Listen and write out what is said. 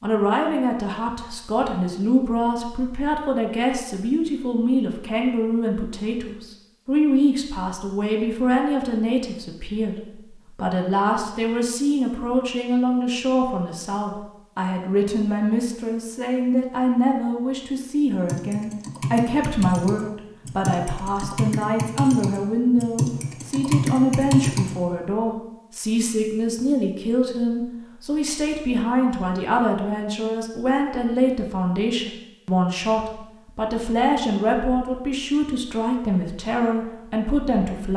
On arriving at the hut, Scott and his lubras prepared for their guests a beautiful meal of kangaroo and potatoes. 3 weeks passed away before any of the natives appeared, but at last they were seen approaching along the shore from the south. I had written my mistress saying that I never wished to see her again. I kept my word, but I passed the nights under her window, seated on a bench before her door. Seasickness nearly killed him, so he stayed behind while the other adventurers went and laid the foundation. One shot, but the flash and report would be sure to strike them with terror and put them to flight.